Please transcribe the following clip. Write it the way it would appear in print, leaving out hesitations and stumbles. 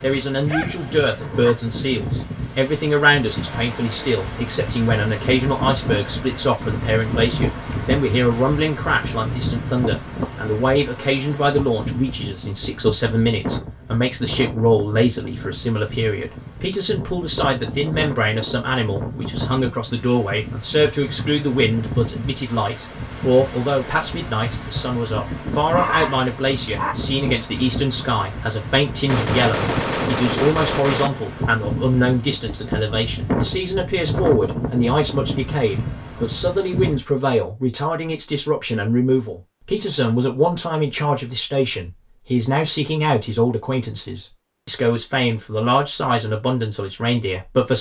There is an unusual dearth of birds and seals. Everything around us is painfully still, excepting when an occasional iceberg splits off from the parent glacier. Then we hear a rumbling crash like distant thunder, and the wave occasioned by the launch reaches us in 6 or 7 minutes, and makes the ship roll lazily for a similar period. Peterson pulled aside the thin membrane of some animal which was hung across the doorway, and served to exclude the wind but admitted light, for although past midnight the sun was up. Far off outline of glacier, seen against the eastern sky, has a faint tinge of yellow. It is almost horizontal and of unknown distance and elevation. The season appears forward and the ice much decayed, but southerly winds prevail, retarding its disruption and removal. Peterson was at one time in charge of this station. He is now seeking out his old acquaintances. Cisco was famed for the large size and abundance of its reindeer, but for